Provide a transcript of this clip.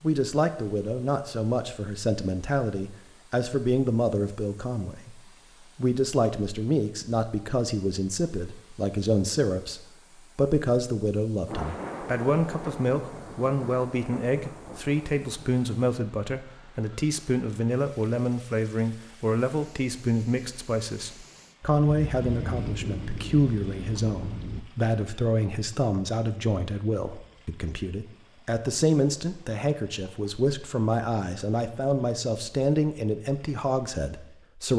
We disliked the widow not so much for her sentimentality as for being the mother of Bill Conway. We disliked Mr. Meeks not because he was insipid, like his own syrups, but because the widow loved him. Add 1 cup of milk, 1 well-beaten egg, 3 tablespoons of melted butter, and a teaspoon of vanilla or lemon flavoring, or a level teaspoon of mixed spices. Conway had an accomplishment peculiarly his own, that of throwing his thumbs out of joint at will, it computed. At the same instant, the handkerchief was whisked from my eyes, and I found myself standing in an empty hogshead,